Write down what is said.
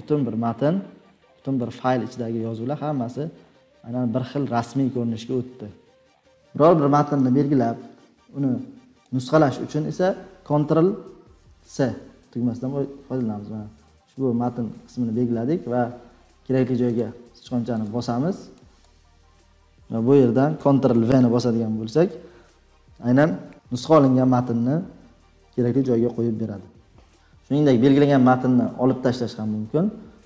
Butun bir matn, butun bir fayl ichidagi yozuvlar hammasi aynan bir xil rasmiy ko'rinishga o'tdi. Biror bir matnni belgilab, uni nusxalash uchun esa Ctrl+C tugmasidan foydalanamiz. Mana ushbu matn qismini belgiladik va kerakli joyga sichqonchani bosamiz. Va bu yerdan Ctrl+V ni bosadigan bo'lsak, aynan nusxa olingan matnni kerakli joyga qo'yib beradi. Shuningdek, belgilangan matnni olib tashlash ham mumkin.